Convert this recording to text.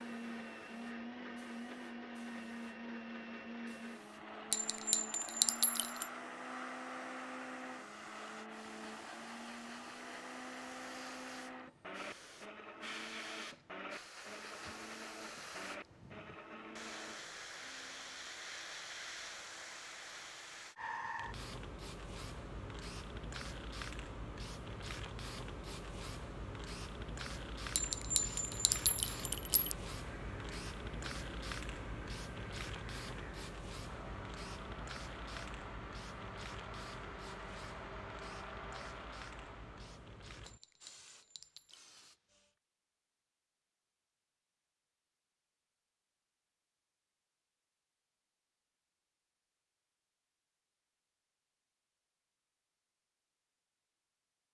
(no speech)